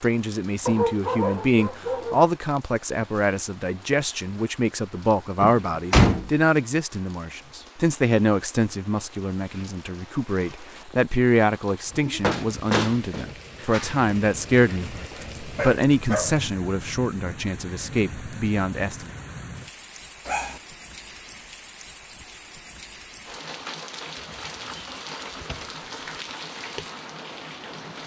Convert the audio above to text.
strange as it may seem to a human being, all the complex apparatus of digestion, which makes up the bulk of our bodies, did not exist in the Martians. Since they had no extensive muscular mechanism to recuperate, that periodical extinction was unknown to them. For a time, that scared me, but any concession would have shortened our chance of escape beyond estimate.